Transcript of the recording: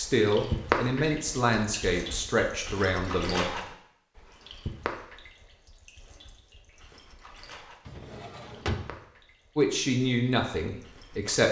Still, an immense landscape stretched around them all. Which she knew nothing except